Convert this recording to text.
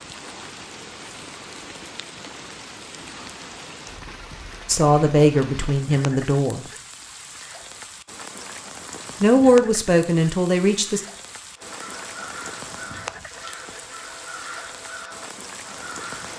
Saw the beggar between him and the door. No word was spoken until they reached the...